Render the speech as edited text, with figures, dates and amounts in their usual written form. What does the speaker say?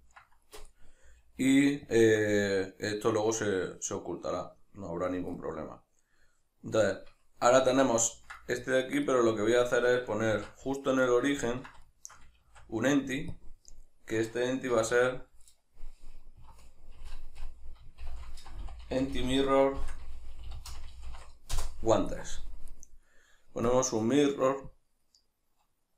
y esto luego se ocultará, no habrá ningún problema. Entonces, ahora tenemos este de aquí, pero lo que voy a hacer es poner justo en el origen un empty, que este empty va a ser empty mirror guantes. Ponemos un mirror